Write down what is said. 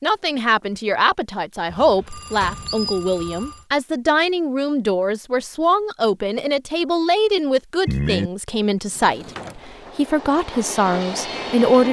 Nothing happened to your appetites, I hope, laughed Uncle William, as the dining room doors were swung open and a table laden with good things came into sight. He forgot his sorrows in order